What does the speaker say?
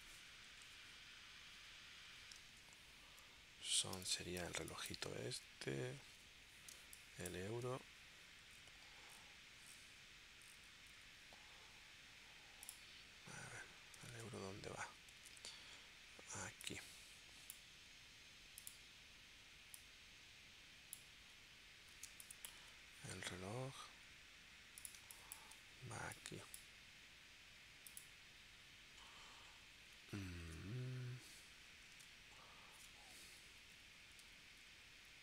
Sería el relojito este, el euro. A ver, el euro ¿dónde va? Aquí. El reloj va aquí.